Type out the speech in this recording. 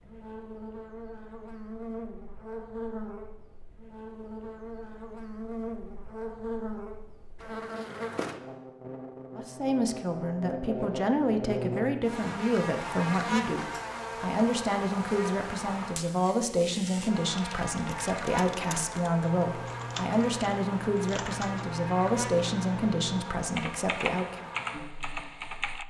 I must say, Miss Kilburn, that people generally take a very different view of it from what you do. I understand it includes representatives of all the stations and conditions present except the outcasts beyond the road. I understand it includes representatives of all the stations and conditions present except the outcasts.